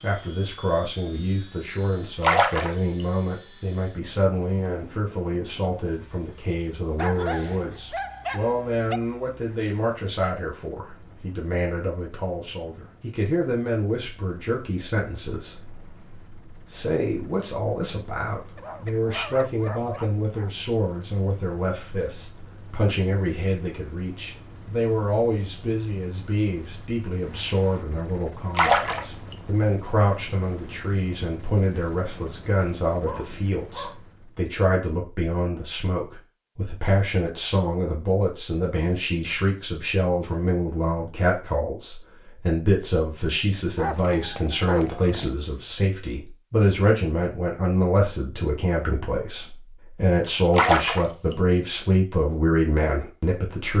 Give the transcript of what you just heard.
After this crossing, the youth assured himself that at any moment they might be suddenly and fearfully assaulted from the caves of the lowering woods. "Well, then, what did they march us out here for?" he demanded of the tall soldier. He could hear the men whisper jerky sentences. "Say, what's all this about?" They were striking about them with their swords and with their left fists, punching every head they could reach. They were always busy as beeves, deeply absorbed in their little comrades. The men crouched among the trees and pointed their restless guns out at the fields. They tried to look beyond the smoke. With the passionate song of the bullets and the banshee shrieks of shells were mingled loud catcalls and bits of facetious advice concerning places of safety. But his regiment went unmolested to a camping place, and its soldiers slept the brave sleep of wearied men. Nip at the tree.